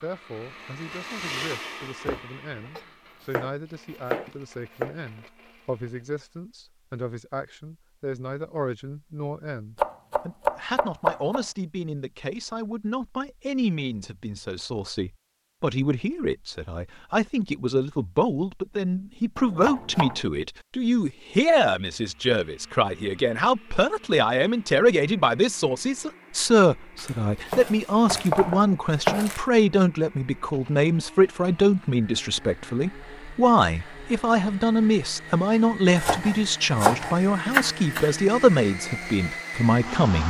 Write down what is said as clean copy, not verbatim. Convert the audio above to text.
Therefore, as he does not exist for the sake of an end, so neither does he act for the sake of an end. Of his existence and of his action there is neither origin nor end. And had not my honesty been in the case, I would not by any means have been so saucy. But he would hear it, said I. I think it was a little bold, but then he provoked me to it. Do you hear, Mrs. Jervis? Cried he again. How pertly I am interrogated by this saucy Sir, said I, let me ask you but one question, and pray don't let me be called names for it, for I don't mean disrespectfully. Why, if I have done amiss, am I not left to be discharged by your housekeeper as the other maids have been, for my coming